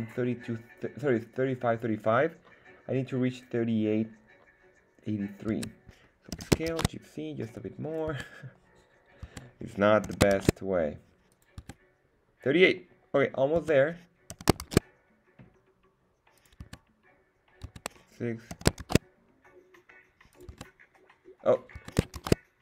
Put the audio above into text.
35.35. I need to reach 38.83. So scale GPC just a bit more. It's not the best way. 38. Okay, almost there. 6. Oh,